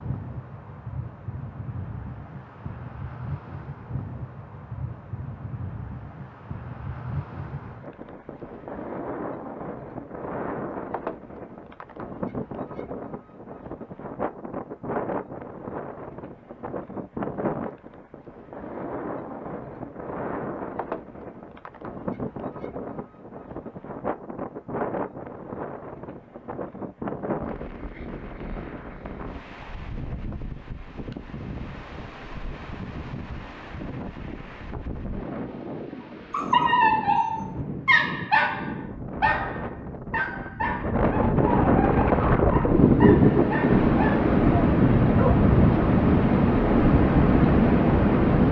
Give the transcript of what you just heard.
(no speech)